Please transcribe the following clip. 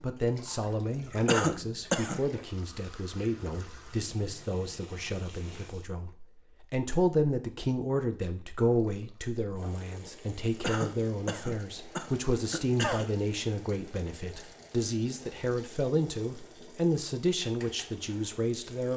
But then Salome and Alexas, before the king's death was made known, dismissed those that were shut up in the hippodrome, and told them that the king ordered them to go away to their own lands, and take care of their own affairs, which was esteemed by the nation a great benefit. Disease that Herod fell into, and the sedition which the Jews raised thereupon,